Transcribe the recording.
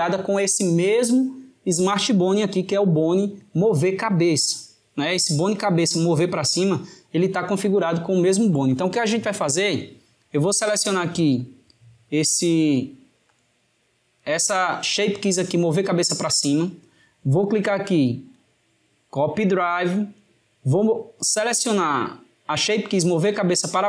com esse mesmo Smart Bone aqui, que é o Bone Mover Cabeça, né? Esse Bone Cabeça Mover para cima, ele está configurado com o mesmo Bone. Então o que a gente vai fazer? Eu vou selecionar aqui essa Shape Keys aqui, Mover Cabeça para cima. Vou clicar aqui, Copy Drive. Vou selecionar a Shape Keys Mover Cabeça para